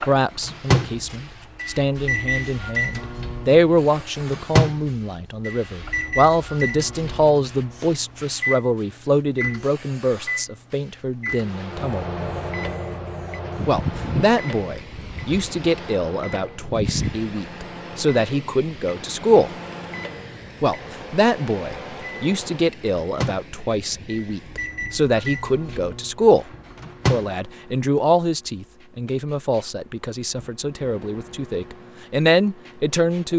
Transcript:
Perhaps from the casement, standing hand in hand, they were watching the calm moonlight on the river, while from the distant halls the boisterous revelry floated in broken bursts of faint-heard din and tumult. Well, that boy used to get ill about twice a week, so that he couldn't go to school. Well, that boy used to get ill about twice a week, so that he couldn't go to school. Poor lad, and drew all his teeth, and gave him a false set because he suffered so terribly with toothache. And then it turned to